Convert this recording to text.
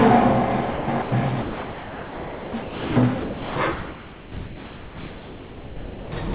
(no speech)